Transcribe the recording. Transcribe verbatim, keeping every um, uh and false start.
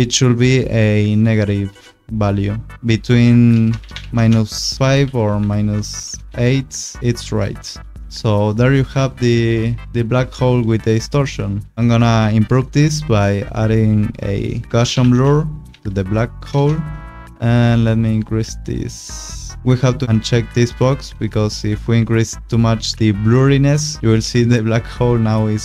it should be a negative value between minus five or minus eight. It's right. So there you have the the black hole with the distortion. I'm gonna improve this by adding a Gaussian blur to the black hole, and let me increase this. We have to uncheck this box because if we increase too much the blurriness, you will see the black hole now is